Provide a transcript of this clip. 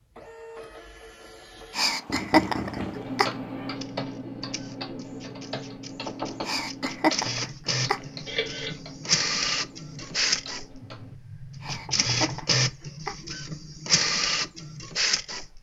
(no speech)